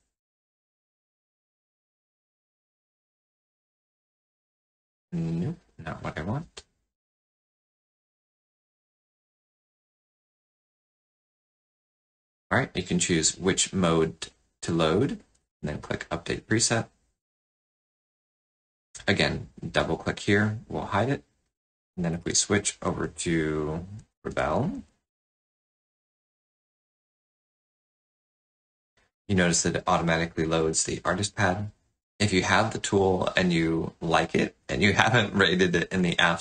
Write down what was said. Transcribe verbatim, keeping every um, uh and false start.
Nope, not what I want. All right, you can choose which mode to load, and then click Update Preset. Again, double click here, we'll hide it. And then if we switch over to Rebelle, you notice that it automatically loads the artist pad. If you have the tool and you like it and you haven't rated it in the App